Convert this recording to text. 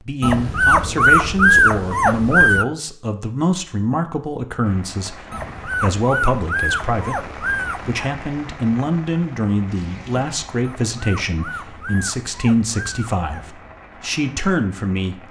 being observations or memorials of the most remarkable occurrences, as well public as private, which happened in London during the last Great Visitation in 1665. She turned from me